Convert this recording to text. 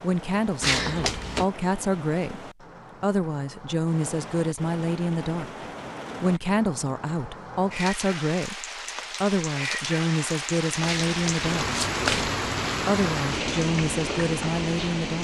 When candles are out, all cats are gray. Otherwise, Joan is as good as my lady in the dark. When candles are out, all cats are gray. Otherwise, Joan is as good as my lady in the dark. Otherwise, Joan is as good as my lady in the dark.